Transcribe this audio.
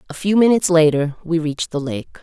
A few minutes later, we reached the lake.